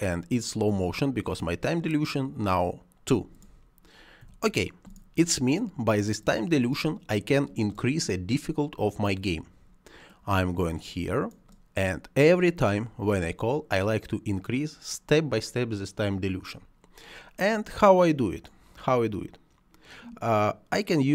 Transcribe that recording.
and it's slow motion because my time dilution now 2. Okay, it's mean by this time dilution I can increase the difficulty of my game. I'm going here, and every time when I call, I like to increase step by step this time dilution. And how I do it? I can use